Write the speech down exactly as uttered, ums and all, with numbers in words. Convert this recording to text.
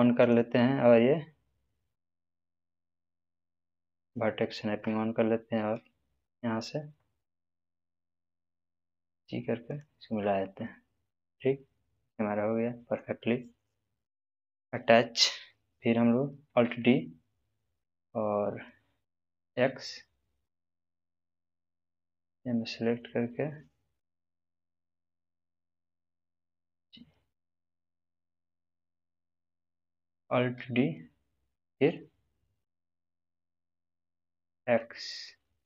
On कर लेते हैं और ये वर्टेक्स स्नैपिंग ऑन कर लेते हैं और यहाँ से जी करके इसको मिला देते हैं। ठीक, हमारा हो गया परफेक्टली अटैच। फिर हम लोग अल्ट डी और एक्स ये में सेलेक्ट करके अल्ट डी फिर एक्स